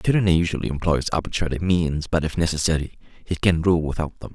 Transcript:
Tyranny usually employs arbitrary means, but if necessary, it can rule without them.